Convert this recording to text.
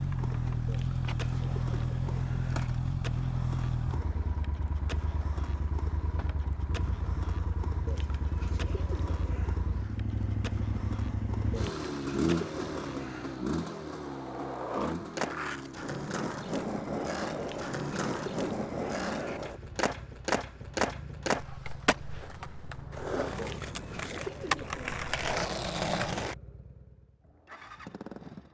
(no speech)